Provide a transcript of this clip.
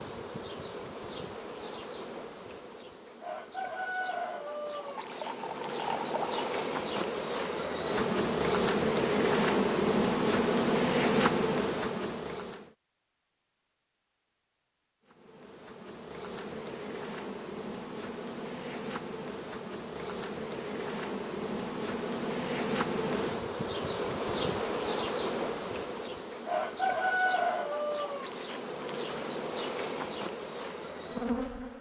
(no speech)